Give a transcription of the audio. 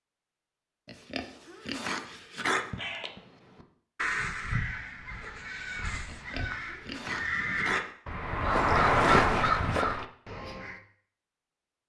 (no speech)